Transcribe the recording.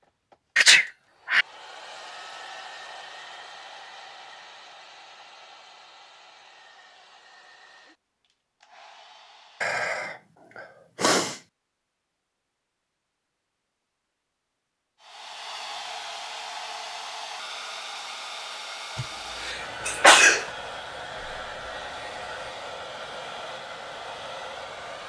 (no speech)